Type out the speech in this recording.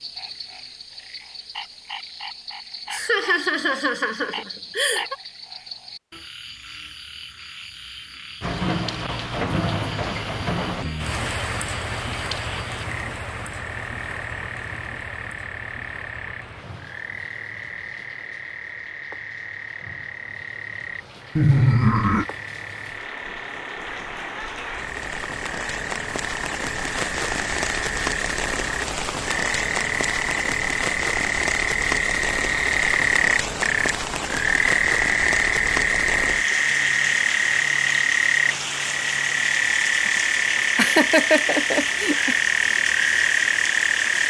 (no speech)